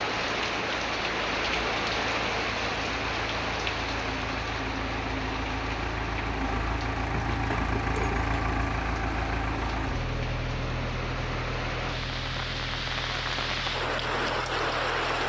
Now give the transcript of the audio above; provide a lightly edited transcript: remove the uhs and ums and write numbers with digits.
(no speech)